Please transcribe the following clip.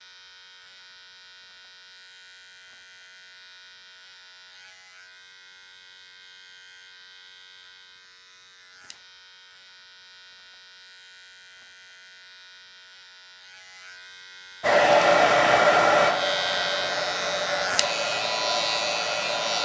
(no speech)